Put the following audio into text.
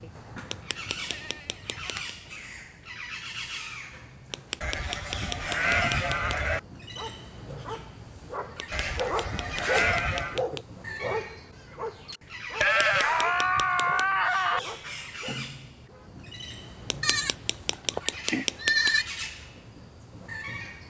(no speech)